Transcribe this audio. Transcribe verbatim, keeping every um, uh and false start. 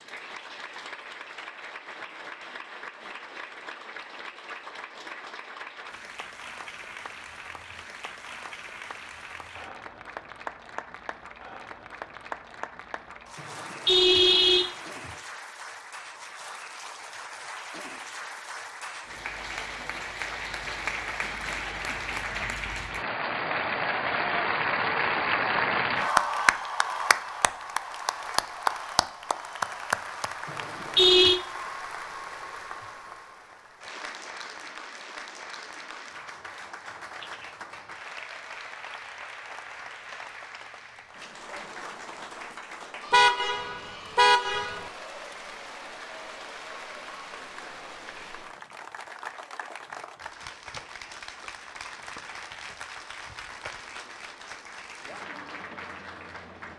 (no speech)